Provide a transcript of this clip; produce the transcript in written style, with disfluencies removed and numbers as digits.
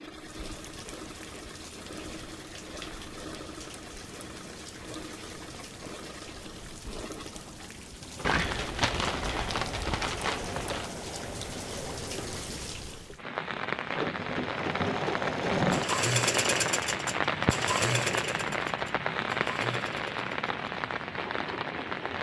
(no speech)